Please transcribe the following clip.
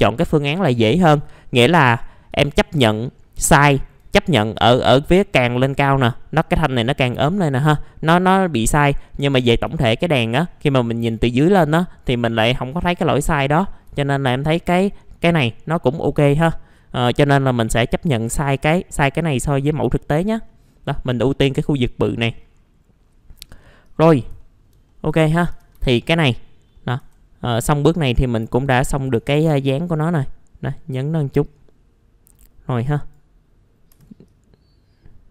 chọn cái phương án là dễ hơn, nghĩa là em chấp nhận sai, chấp nhận ở phía càng lên cao nè, cái thanh này nó càng ốm lên nè ha, nó bị sai, nhưng mà về tổng thể cái đàn á, khi mà mình nhìn từ dưới lên á thì mình lại không có thấy cái lỗi sai đó, cho nên là em thấy cái này nó cũng ok ha. Cho nên là mình sẽ chấp nhận sai cái này so với mẫu thực tế nhé. Đó, mình ưu tiên cái khu vực bự này. Rồi, ok ha. Thì cái này đó, xong bước này thì mình cũng đã xong được cái dáng của nó này. Đó, nhấn nó một chút. Rồi ha.